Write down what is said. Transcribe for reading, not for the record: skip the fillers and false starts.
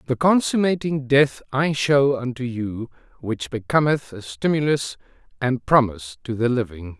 The consummating death I show unto you, which becometh a stimulus and promise to the living.